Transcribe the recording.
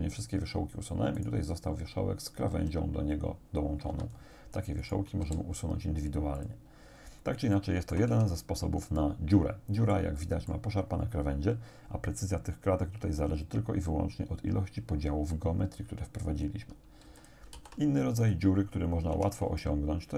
Czyli wszystkie wierzchołki usunąłem i tutaj został wierzchołek z krawędzią do niego dołączoną. Takie wierzchołki możemy usunąć indywidualnie. Tak czy inaczej jest to jeden ze sposobów na dziurę. Dziura, jak widać, ma poszarpane krawędzie, a precyzja tych kratek tutaj zależy tylko i wyłącznie od ilości podziałów w geometrii, które wprowadziliśmy. Inny rodzaj dziury, który można łatwo osiągnąć, to